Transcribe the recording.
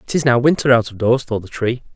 "'Tis now winter out of doors," thought the tree.